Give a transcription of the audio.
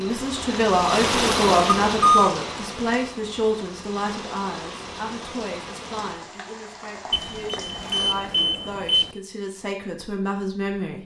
Mrs. Travilla opened the door of another closet, displayed to the children's delighted eyes other toys as fine and in as great confusion and variety as those she considered sacred to her mother's memory.